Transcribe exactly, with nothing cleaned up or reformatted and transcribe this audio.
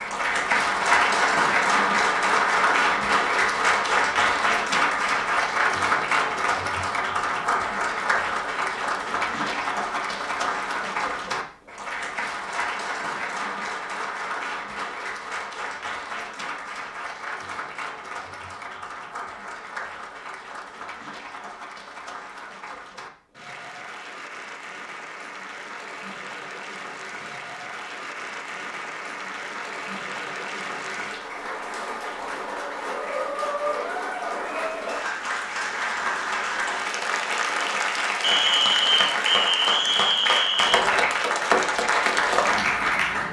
(no speech)